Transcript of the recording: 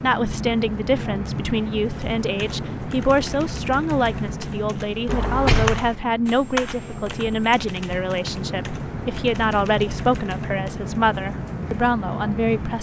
Notwithstanding the difference between youth and age, he bore so strong a likeness to the old lady that Oliver would have had no great difficulty in imagining their relationship, if he had not already spoken of her as his mother. Mr. Brownlow, on very pressing